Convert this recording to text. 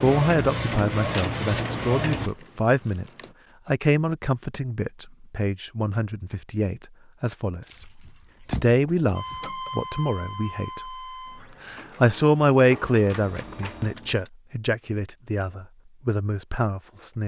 Before I had occupied myself with that extraordinary book 5 minutes, I came on a comforting bit, page 158, as follows. Today we love what tomorrow we hate. I saw my way clear directly, and it ejaculated the other, with a most powerful sneer.